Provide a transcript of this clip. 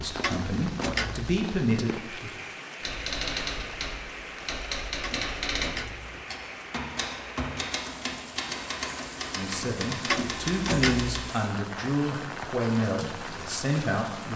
company to be permitted to permit under Jules Poinel sent out